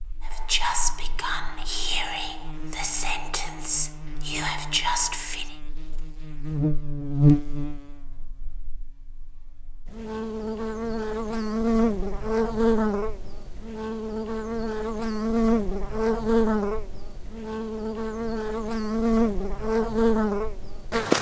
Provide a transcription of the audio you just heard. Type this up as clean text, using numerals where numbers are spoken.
have just begun hearing the sentence you have just finished.